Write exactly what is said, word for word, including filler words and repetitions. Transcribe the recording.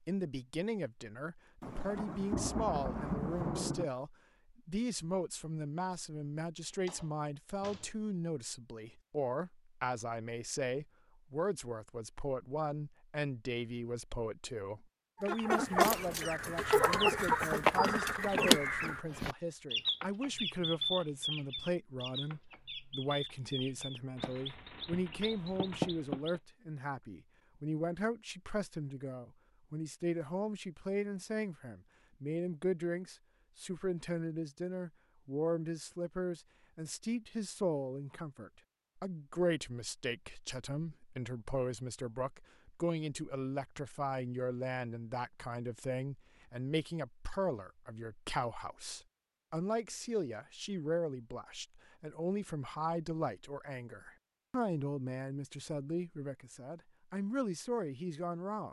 In the beginning of dinner, the party being small and the room still, these motes from the massive magistrate's mind fell too noticeably. Or, as I may say, Wordsworth was poet one, and Davy was poet two. But we must not let the recollections of this good poet cause us to diverge from the principal history. I wish we could have afforded some of the plate, Rawdon, the wife continued sentimentally. When he came home, she was alert and happy. When he went out, she pressed him to go. When he stayed at home, she played and sang for him, made him good drinks, superintended his dinner, warmed his slippers, and steeped his soul in comfort. A great mistake, Chettam, interposed Mister Brooke, going into electrifying your land and that kind of thing, and making a parlour of your cow-house. Unlike Celia, she rarely blushed, and only from high delight or anger. Kind old man, Mister Sedley, Rebecca said. I'm really sorry he's gone wrong.